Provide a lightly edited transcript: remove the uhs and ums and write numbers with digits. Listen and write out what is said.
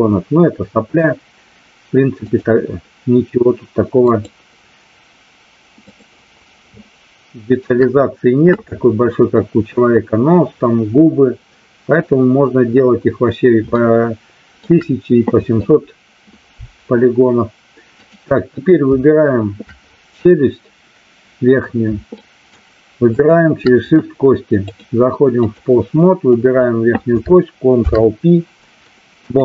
тонов. Но это сопля. В принципе, ничего тут такого. Детализации нет такой большой, как у человека. Нос, там губы. Поэтому можно делать их вообще и по 1000, и по 700 полигонов. Так, теперь выбираем челюсть верхнюю. Выбираем через Shift кости. Заходим в Pose Mode, выбираем верхнюю кость, Ctrl-P.